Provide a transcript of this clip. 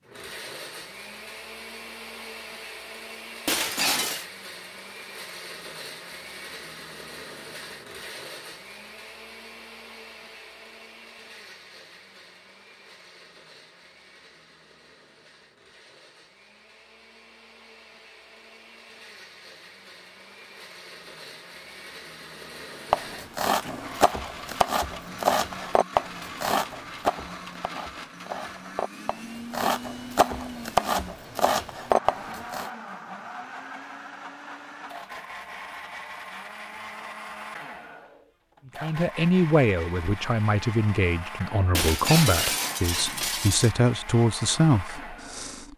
Encounter any whale with which I might have engaged in honourable combat, is... He set out towards the south.